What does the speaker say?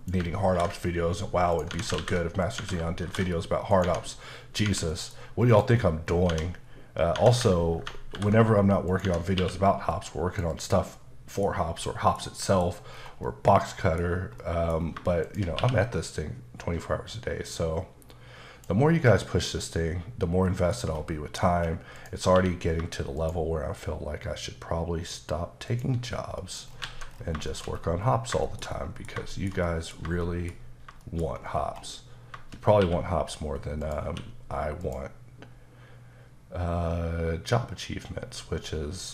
needing hard ops videos. Wow, it'd be so good if Master Xeon did videos about hard ops. Jesus, what do y'all think I'm doing? Also, whenever I'm not working on videos about hops, we're working on stuff for hops or hops itself or box cutter. But you know, I'm at this thing 24 hours a day. So the more you guys push this thing, the more invested I'll be with time. It's already getting to the level where I feel like I should probably stop taking jobs and just work on hops all the time, because you guys really want hops. You probably want hops more than I want job achievements, which is